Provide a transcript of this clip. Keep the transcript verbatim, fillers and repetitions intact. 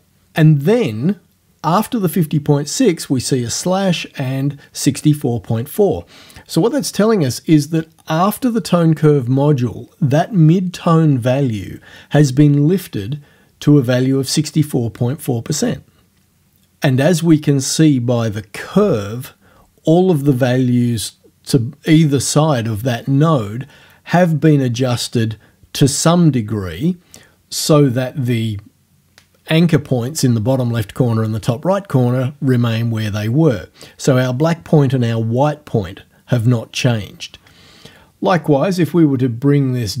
And then after the fifty point six, we see a slash and sixty-four point four. So what that's telling us is that after the tone curve module, that mid-tone value has been lifted to a value of sixty-four point four percent. And as we can see by the curve, all of the values to either side of that node have been adjusted to some degree so that the anchor points in the bottom left corner and the top right corner remain where they were. So our black point and our white point have not changed. Likewise, if we were to bring this